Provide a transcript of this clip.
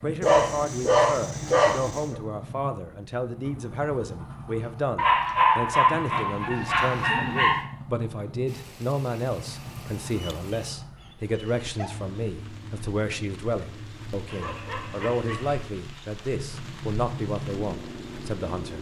Greater by heart we prefer to go home to our father and tell the deeds of heroism we have done and accept anything on these terms from you. But if I did, no man else can see her unless he get directions from me as to where she is dwelling, O king. Although it is likely that this will not be what they want, said the hunter.